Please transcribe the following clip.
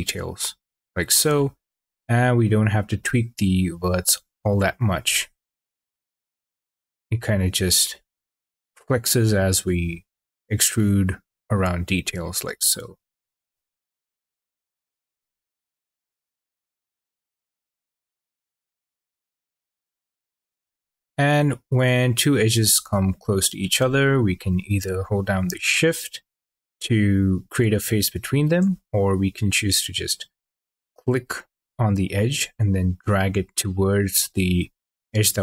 details like so, and we don't have to tweak the verts all that much. It kind of just flexes as we extrude around details like so. And when two edges come close to each other, we can either hold down the shift to create a face between them, or we can choose to just click on the edge and then drag it towards the edge that